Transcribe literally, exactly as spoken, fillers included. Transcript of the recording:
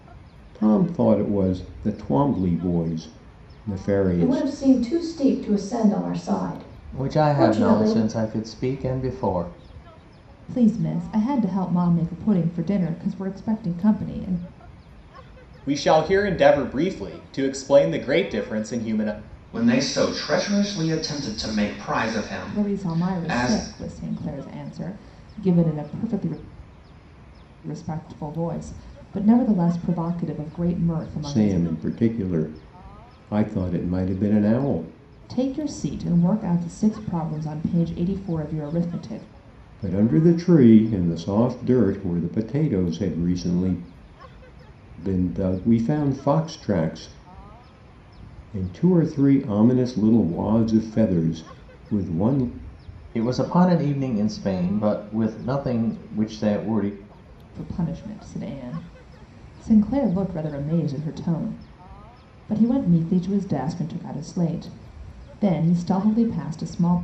Tom thought it was the Twombly boys, nefarious. It would have seemed too steep to ascend on our side. Which I have known since I could speak and before. Please, miss, I had to help Mom make a pudding for dinner because we're expecting company and... We shall here endeavor briefly to explain the great difference in human... When they so treacherously attempted to make prize of him... Louise Elmira was as... sick, was Saint Clair's answer, given in a perfectly respectful voice, but nevertheless provocative of great mirth among Sam in particular. I thought it might have been an owl. Take your seat and work out the six problems on page eighty-four of your arithmetic. But under the tree, in the soft dirt where the potatoes had recently been dug, we found fox tracks and two or three ominous little wads of feathers, with one... It was upon an evening in Spain, but with nothing which that wordy... For punishment, said Anne. Saint Clair looked rather amazed at her tone, but he went meekly to his desk and took out his slate. Then he stealthily passed a small